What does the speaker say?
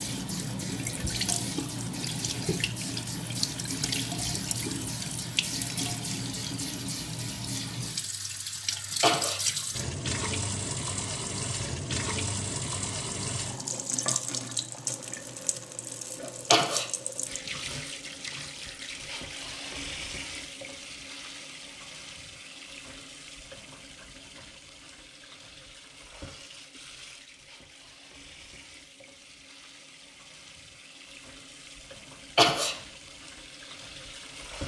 (no speech)